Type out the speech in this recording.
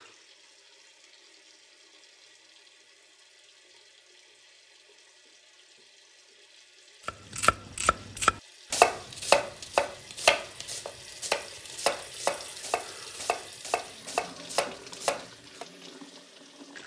(no speech)